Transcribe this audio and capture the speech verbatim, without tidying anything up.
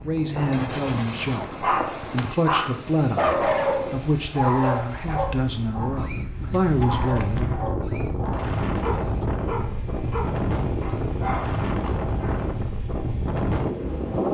Ray's hand fell on the shelf and clutched a flat iron, of which there were a half dozen in a row. The fire was very low.